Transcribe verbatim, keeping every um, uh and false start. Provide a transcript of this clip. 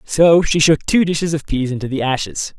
So she shook two dishes of peas into the ashes.